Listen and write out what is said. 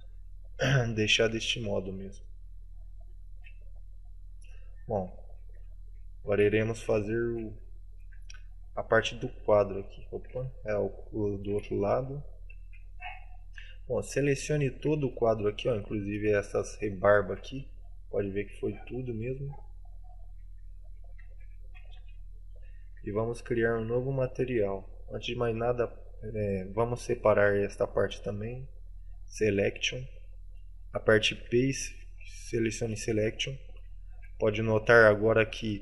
deixar deste modo mesmo. Bom, agora iremos fazer a parte do quadro aqui. Opa, é o do outro lado. Bom, selecione todo o quadro aqui, ó, inclusive essas rebarbas aqui. Pode ver que foi tudo mesmo. E vamos criar um novo material. Antes de mais nada, vamos separar esta parte também. Selection. A parte Paste, selecione Selection. Pode notar agora que